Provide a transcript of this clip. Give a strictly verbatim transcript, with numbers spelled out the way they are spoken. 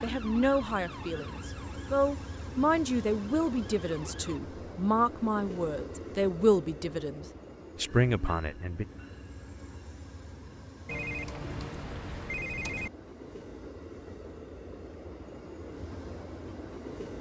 They have no higher feelings. Though, mind you, there will be dividends too. Mark my words, there will be dividends. Spring upon it and be...